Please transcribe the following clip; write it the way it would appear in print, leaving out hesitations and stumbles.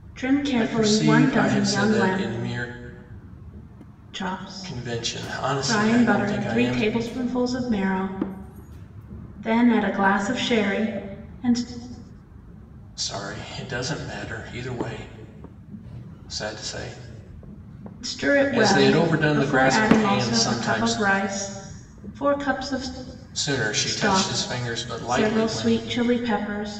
Trim carefully 1 dozen young lamb chops. Convention. Honestly, fry in butter 3 tablespoonfuls of marrow. Then add a glass of sherry and... Sorry, it doesn't matter. Either way. Sad to say. Stir it well. As they had overdone the grass with hands sometimes. 1 cup of rice, 4 cups of... Sooner she touched his fingers, but lightly. Several sweet chili peppers.